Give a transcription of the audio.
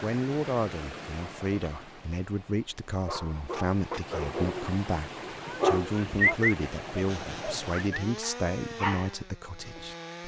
When Lord Arden, Elfrida and Edward reached the castle and found that Dickie had not come back, the children concluded that Beorn had persuaded him to stay the night at the cottage.